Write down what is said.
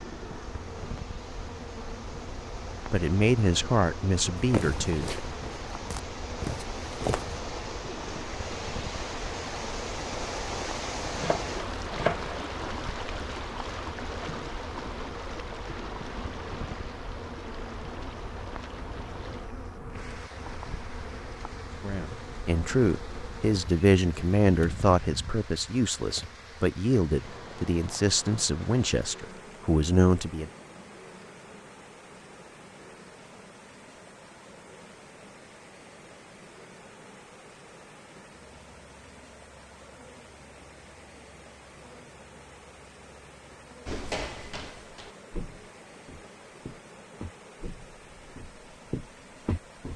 but it made his heart miss a beat or two. In truth, his division commander thought his purpose useless, but yielded to the insistence of Winchester, who was known to be